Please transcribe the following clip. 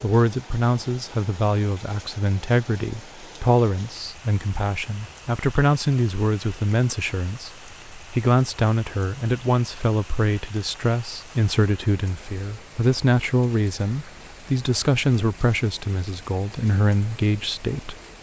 The words it pronounces have the value of acts of integrity, tolerance, and compassion. After pronouncing these words with immense assurance, he glanced down at her and at once fell a prey to distress, incertitude, and fear. For this natural reason, these discussions were precious to Mrs. Gold in her engaged state.